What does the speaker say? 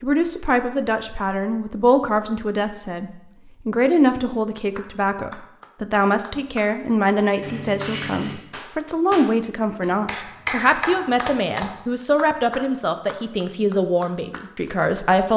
He produced a pipe of the Dutch pattern, with the bowl carved into a death's head, and great enough to hold a cake of tobacco. "But thou must take care, and mind the nights he says he'll come, for it's a long way to come for naught." Perhaps you have met the man who is so wrapped up in himself that he thinks he is a warm baby. Streetcars, I felt